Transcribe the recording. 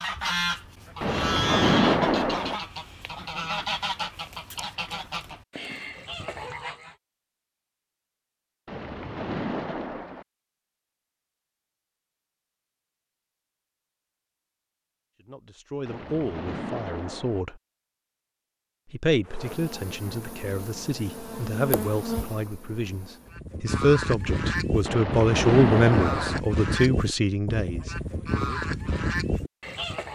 Should not destroy them all with fire and sword. He paid particular attention to the care of the city, and to have it well supplied with provisions. His first object was to abolish all remembrance of the 2 preceding days.